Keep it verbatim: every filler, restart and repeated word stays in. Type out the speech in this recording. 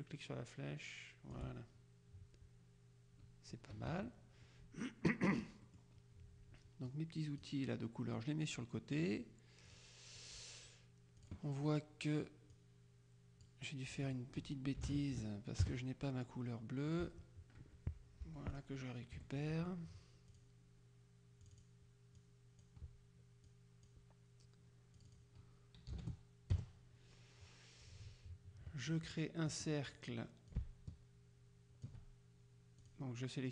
Je clique sur la flèche, voilà. C'est pas mal. Donc mes petits outils là de couleur, je les mets sur le côté. On voit que j'ai dû faire une petite bêtise parce que je n'ai pas ma couleur bleue. Voilà que je récupère. Je crée un cercle. Donc je sélectionne